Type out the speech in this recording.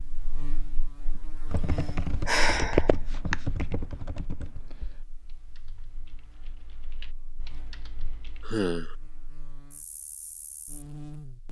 (no speech)